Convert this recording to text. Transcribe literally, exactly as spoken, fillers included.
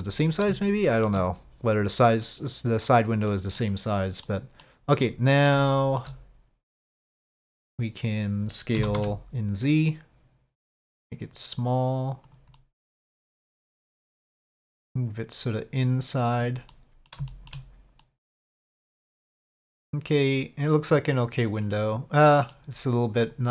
the same size maybe? I don't know whether the size, the side window is the same size, but okay, now we can scale in Z, make it small, move it sort of inside. Okay, it looks like an okay window. Uh, it's a little bit not